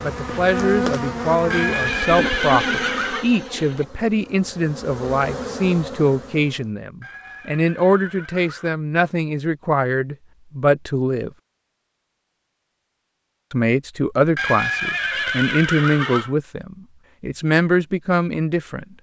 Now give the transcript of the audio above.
but the pleasures of equality are self-profit. Each of the petty incidents of life seems to occasion them, and in order to taste them nothing is required but to live. Mates to other classes and intermingles with them. Its members become indifferent.